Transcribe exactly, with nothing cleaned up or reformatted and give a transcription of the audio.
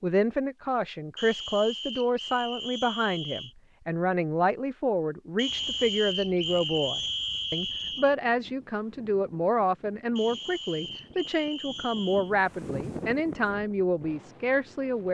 With infinite caution, Chris closed the door silently behind him, and running lightly forward, reached the figure of the Negro boy. But as you come to do it more often and more quickly, the change will come more rapidly, and in time you will be scarcely aware